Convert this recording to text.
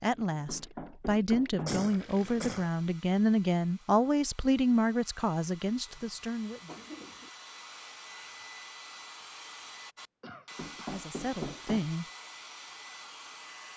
At last, by dint of going over the ground again and again, always pleading Margaret's cause against the stern witness as a settled thing,